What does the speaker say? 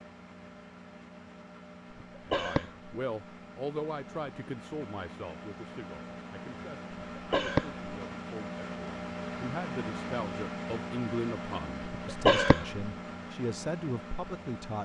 Well, although I tried to console myself with a cigar, I confess I was thinking of the old Edward, who had the nostalgia of England upon me. Distinction, she is said to have publicly taught